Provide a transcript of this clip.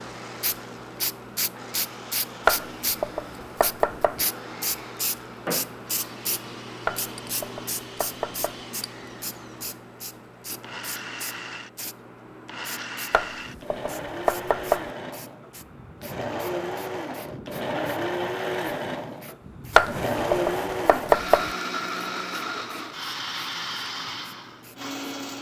(no speech)